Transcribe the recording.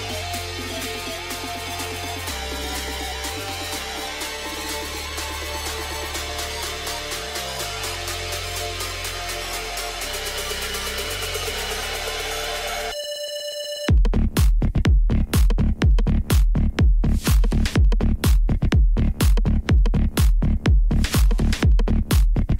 (no speech)